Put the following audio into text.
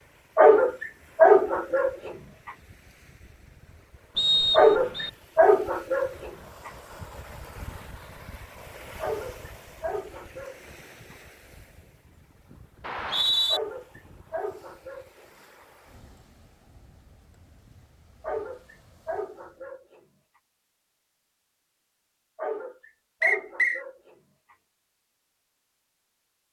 (no speech)